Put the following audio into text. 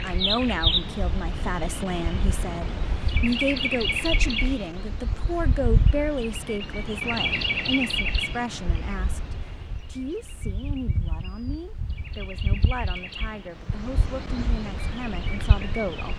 "I know now who killed my fattest lamb," he said. And he gave the goat such a beating that the poor goat barely escaped with his life, innocent expression, and asked, "Do you see any blood on me?" There was no blood on the tiger, but the host looked into the next hammock and saw the goat all